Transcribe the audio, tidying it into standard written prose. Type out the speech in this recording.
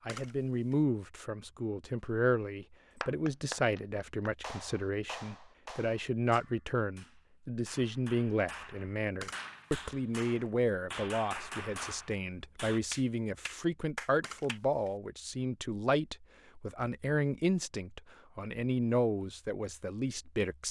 I had been removed from school temporarily, but it was decided after much consideration that I should not return, the decision being left in a manner quickly made aware of the loss we had sustained by receiving a frequent artful ball which seemed to light with unerring instinct on any nose that was the least bit